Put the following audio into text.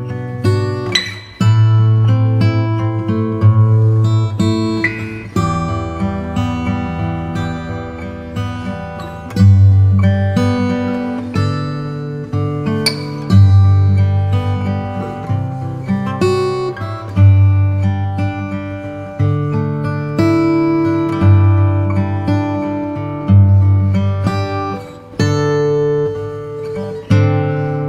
(no speech)